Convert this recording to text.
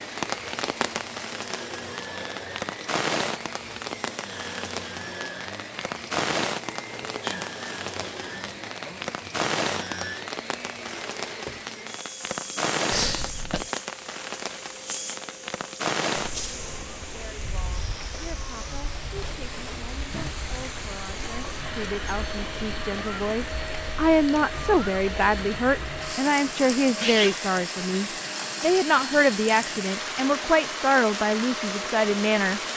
Here, Papa, please take me home and don't scold poor Arthur," pleaded Elsie's sweet, gentle voice. "I am not so very badly hurt, and I am sure he is very sorry for me." They had not heard of the accident, and were quite startled by Lucy's excited manner.